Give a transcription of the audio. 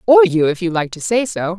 or you if you like to say so.